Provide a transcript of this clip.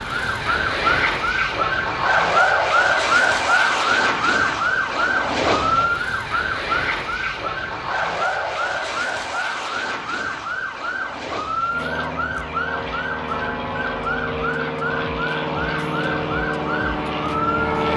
(no speech)